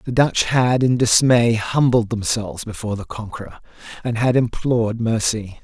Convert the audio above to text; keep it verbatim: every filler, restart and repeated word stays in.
The Dutch had, in dismay, humbled themselves before the conqueror, and had implored mercy.